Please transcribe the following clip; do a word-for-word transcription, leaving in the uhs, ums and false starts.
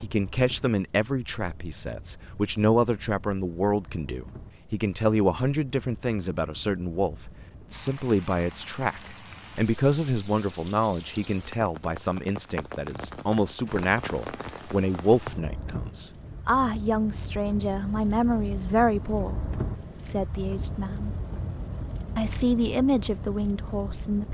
He can catch them in every trap he sets, which no other trapper in the world can do. He can tell you a hundred different things about a certain wolf, simply by its track. And because of his wonderful knowledge, he can tell by some instinct that is almost supernatural when a wolf night comes. Ah, young stranger, my memory is very poor, said the aged man. I see the image of the winged horse in the